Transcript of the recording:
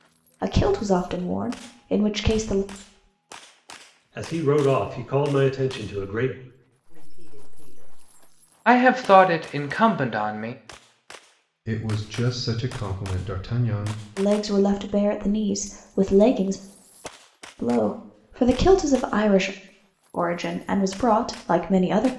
A kilt was often worn, in which case the... As he rode off, he called my attention to a great... I have thought it incumbent on me. It was just such a compliment, D'Artagnan. Legs were left bare at the knees, with leggings below, for the kilt is of Irish origin, and was brought, like many other